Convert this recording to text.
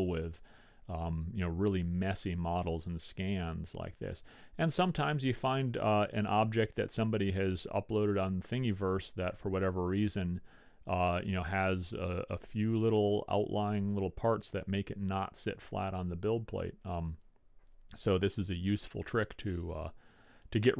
with really messy models and scans like this. And sometimes you find an object that somebody has uploaded on Thingiverse that for whatever reason has a few little outlying little parts that make it not sit flat on the build plate. So this is a useful trick to get